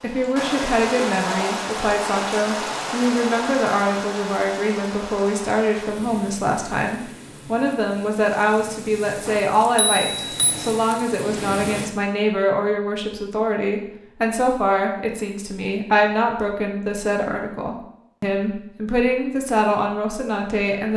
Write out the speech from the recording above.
If your worship had a good memory, replied Sancho, and we remember the articles of our agreement before we started from home this last time. One of them was that I was to be let say all I liked, so long as it was not against my neighbor or your worship's authority, and so far, it seems to me, I have not broken the said article. Him, in putting the saddle on Rocinante and